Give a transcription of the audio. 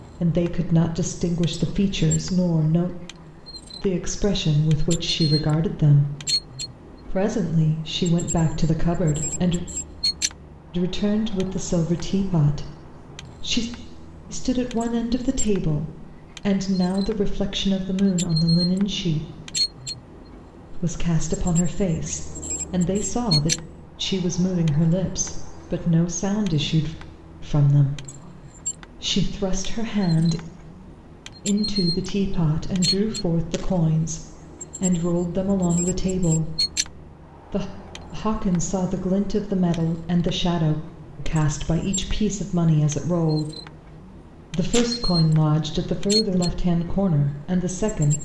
and they could not distinguish the features nor note the expression with which she regarded them. Presently she went back to the cupboard and returned with the silver teapot. She stood at one end of the table, and now the reflection of the moon on the linen sheet was cast upon her face, and they saw that she was moving her lips, but no sound issued from them. She thrust her hand into the teapot and drew forth the coins, and rolled them along the table. The Hawkins saw the glint of the metal and the shadow cast by each piece of money as it rolled. The first coin lodged at the further left-hand corner, and the second